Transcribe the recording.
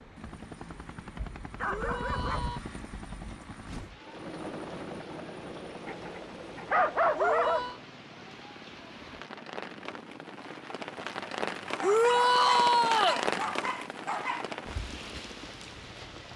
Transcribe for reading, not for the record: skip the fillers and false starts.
(no speech)